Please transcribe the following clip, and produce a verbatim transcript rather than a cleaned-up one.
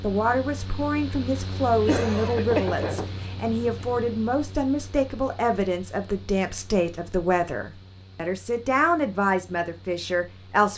The water was pouring from his clothes in little rivulets, and he afforded most unmistakable evidence of the damp state of the weather. "Better sit down," advised Mother Fisher, "else